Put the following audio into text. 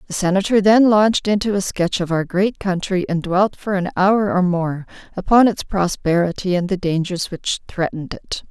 The senator then launched into a sketch of our great country and dwelt for an hour or more upon its prosperity and the dangers which threatened it.